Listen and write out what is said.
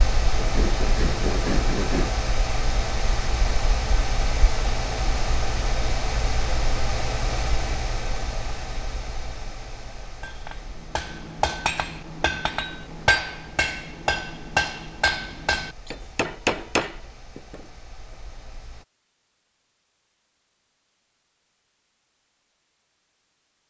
(no speech)